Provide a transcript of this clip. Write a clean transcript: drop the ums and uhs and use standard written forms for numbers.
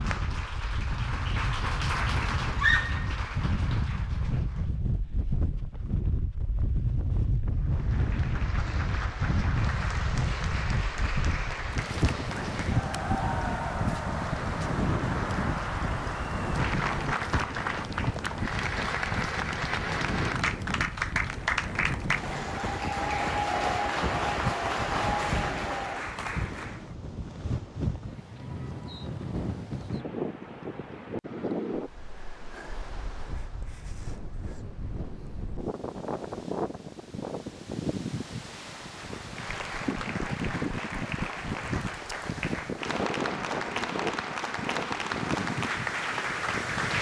(no speech)